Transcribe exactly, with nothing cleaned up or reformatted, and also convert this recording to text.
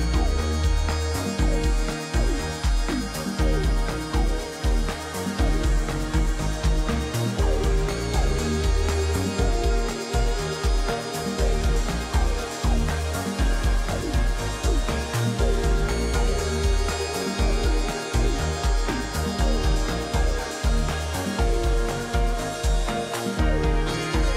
(no speech)